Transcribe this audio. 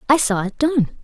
I saw it done.